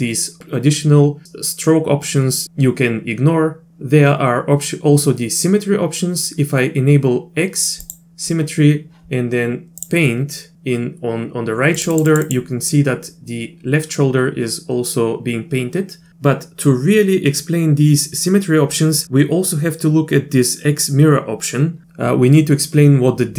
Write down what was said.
these additional stroke options you can ignore. There are also the symmetry options. If I enable X symmetry and then paint on the right shoulder, you can see that the left shoulder is also being painted. But to really explain these symmetry options, we also have to look at this X mirror option. We need to explain what the